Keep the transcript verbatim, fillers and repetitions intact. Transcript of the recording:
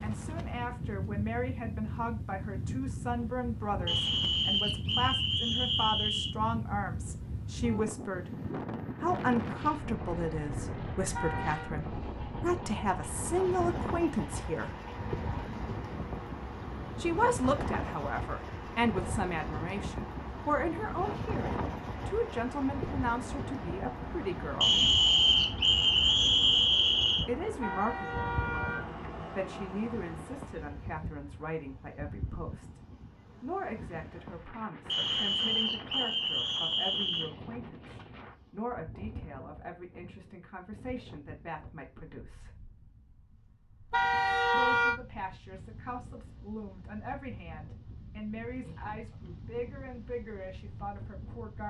And soon after, when Mary had been hugged by her two sunburned brothers and was clasped in her father's strong arms, she whispered. "How uncomfortable it is," whispered Catherine, "not to have a single acquaintance here." She was looked at, however, and with some admiration, for in her own hearing, two gentlemen pronounced her to be a pretty girl. It is remarkable that she neither insisted on Catherine's writing by every post, nor exacted her promise of transmitting the character of every new acquaintance, nor a detail of every interesting conversation that Bath might produce. Roads through the pastures, the cowslips bloomed on every hand, and Mary's eyes grew bigger and bigger as she thought of her poor garden.